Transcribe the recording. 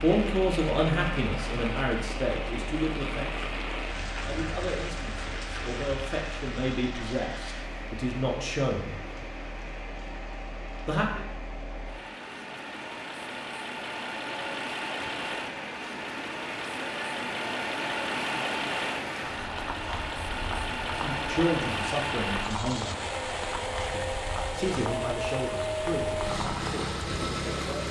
One cause of unhappiness in a married state is too little affection. And in other instances, although affection may be possessed, it is not shown. The happy. Children suffering from hunger. Seizing him by the shoulder.